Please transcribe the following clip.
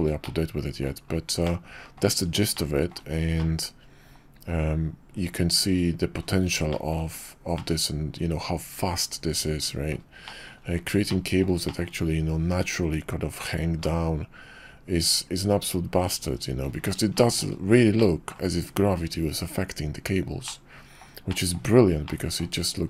up to date with it yet, but that's the gist of it. And you can see the potential of this, and you know how fast this is, right? Creating cables that actually, you know, naturally kind of hang down is an absolute bastard, you know, because it does really look as if gravity was affecting the cables, which is brilliant because it just looks